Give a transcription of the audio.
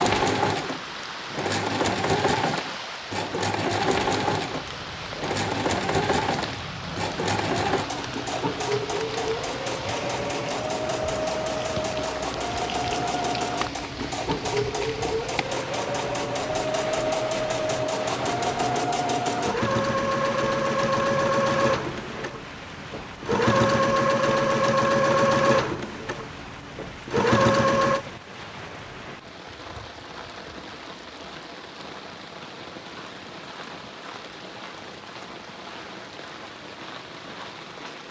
(no speech)